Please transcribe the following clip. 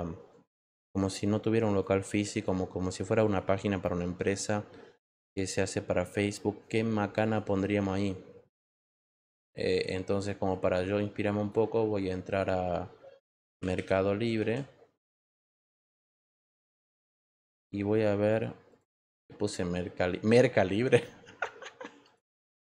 como si no tuviera un local físico, como si fuera una página para una empresa que se hace para Facebook. ¿Qué macana pondríamos ahí? Entonces, como para yo inspirarme un poco, voy a entrar a Mercado Libre y voy a ver, puse Merca Libre.